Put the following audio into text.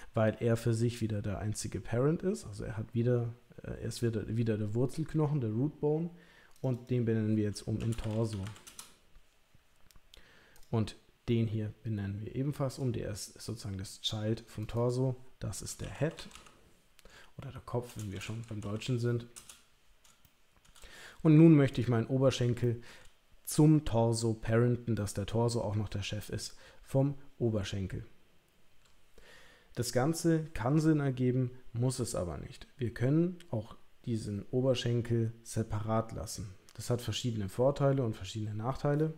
weil er für sich wieder der einzige Parent ist. Also er ist wieder der Wurzelknochen, der Rootbone, und den benennen wir jetzt in Torso. Und den hier benennen wir ebenfalls der ist sozusagen das Child vom Torso, das ist der Head oder der Kopf, wenn wir schon beim Deutschen sind. Und nun möchte ich meinen Oberschenkel zum Torso parenten, dass der Torso auch noch der Chef ist vom Oberschenkel. Das Ganze kann Sinn ergeben, muss es aber nicht. Wir können auch diesen Oberschenkel separat lassen. Das hat verschiedene Vorteile und verschiedene Nachteile.